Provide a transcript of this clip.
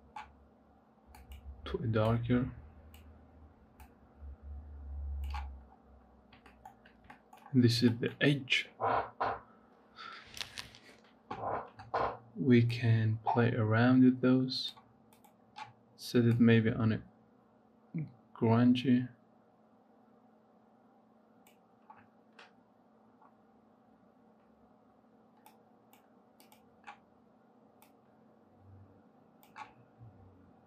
to a darker this is the edge. We can play around with those, set it maybe on a grungy,